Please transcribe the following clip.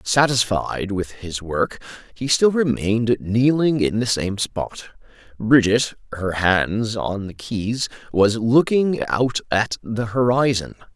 Satisfied with his work, he still remained kneeling in the same spot. Bridget, her hands on the keys, was looking out at the horizon.